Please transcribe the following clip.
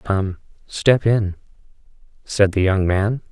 Step in, said the young man.